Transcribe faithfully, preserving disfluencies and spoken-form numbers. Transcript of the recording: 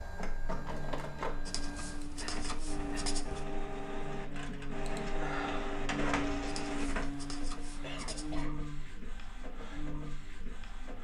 (no speech)